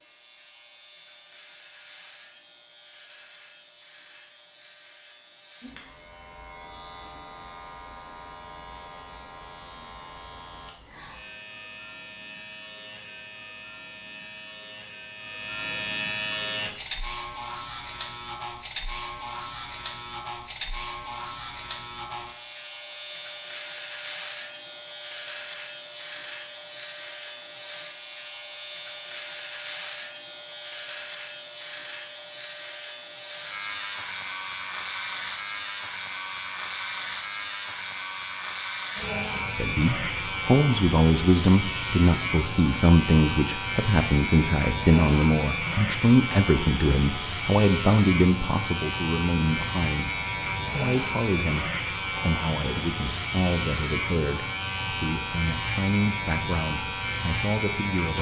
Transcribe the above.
said he. Holmes, with all his wisdom, did not foresee some things which have happened since I have been on the moor, and explained everything to him, how I had found it impossible to remain behind, how I had followed him, and how I had witnessed all that had occurred, till on that shining background I saw the figure of